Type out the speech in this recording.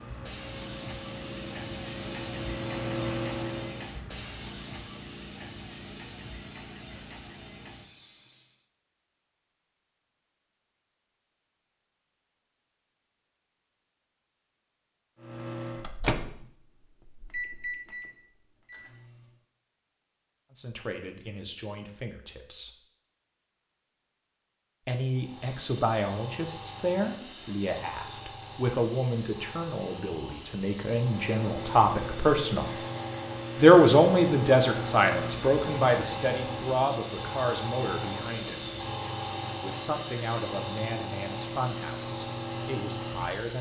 Concentrated in his joined fingertips. "Any exobiologists there?" Leah asked, with a woman's eternal ability to make any general topic personal. There was only the desert silence, broken by the steady throb of the car's motor behind him. It was something out of a madman's funhouse. It was higher than